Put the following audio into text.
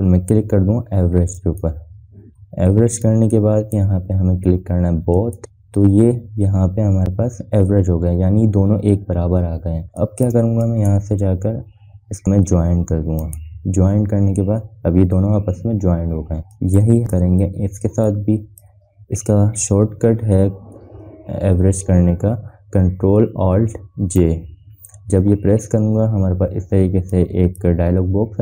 तो मैं क्लिक कर दूँ एवरेज के ऊपर। एवरेज करने के बाद यहाँ पे हमें क्लिक करना है बोथ, तो ये यहाँ पे हमारे पास एवरेज हो गया, यानी दोनों एक बराबर आ गए हैं। अब क्या करूँगा मैं यहाँ से जाकर इसको मैं ज्वाइन कर दूँगा। ज्वाइन करने के बाद अब ये दोनों आपस में ज्वाइन हो गए। यही करेंगे इसके साथ भी। इसका शॉर्टकट है एवरेज करने का Ctrl+Alt+J। जब ये प्रेस करूँगा हमारे पास इस तरीके से एक डायलॉग बॉक्स